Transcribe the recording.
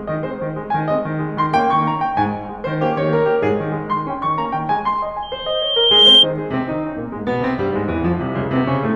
(no speech)